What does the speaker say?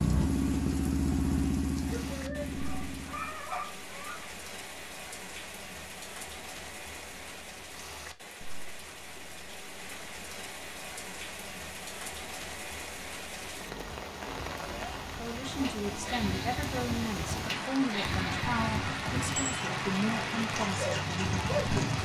To extend the ever-growing menace of a formula French power, this country would be more unpromising than ever.